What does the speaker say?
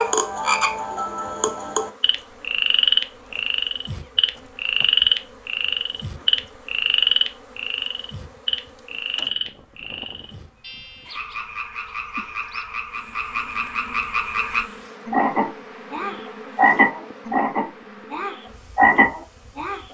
(no speech)